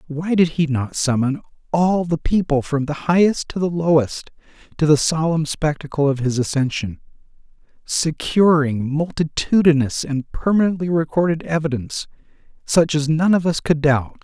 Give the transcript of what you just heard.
Why did he not summon all the people from the highest to the lowest to the solemn spectacle of his ascension, securing multitudinous and permanently recorded evidence, such as none of us could doubt,